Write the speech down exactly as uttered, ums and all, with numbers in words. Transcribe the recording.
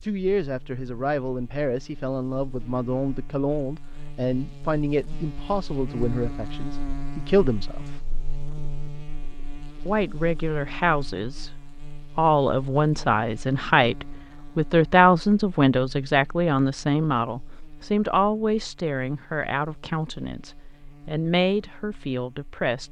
Two years after his arrival in Paris, he fell in love with Madame de Calonde, and finding it impossible to win her affections, he killed himself. White regular houses, all of one size and height, with their thousands of windows exactly on the same model, seemed always staring her out of countenance, and made her feel depressed